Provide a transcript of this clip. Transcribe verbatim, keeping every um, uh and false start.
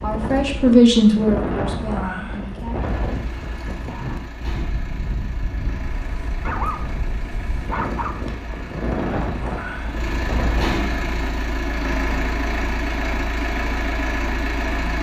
Our fresh provisions were, of course, gone.